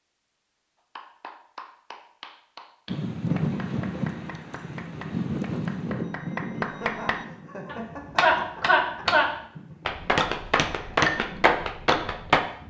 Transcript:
Clap, clap, clap.